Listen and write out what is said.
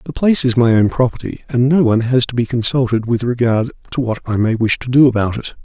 The place is my own property, and no one has to be consulted with regard to what I may wish to do about it.